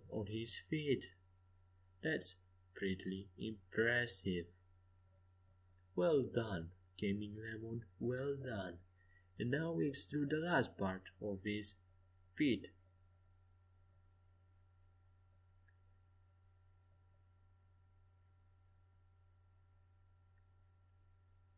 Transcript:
on his feet. That's pretty impressive. Well done, Gaming Lemon, well done. And now it's to the last part of his feet.